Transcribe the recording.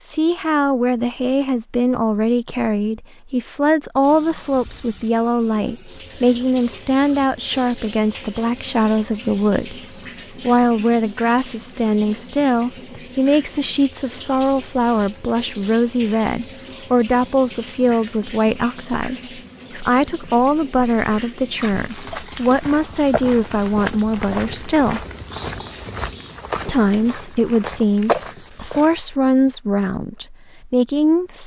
See how, where the hay has been already carried, he floods all the slopes with yellow light, making them stand out sharp against the black shadows of the wood, while where the grass is standing still, he makes the sheets of sorrel flower blush rosy red, or dapples the fields with white oxeye. If I took all the butter out of the churn, what must I do if I want more butter still? Sometimes, it would seem, a force runs round, making the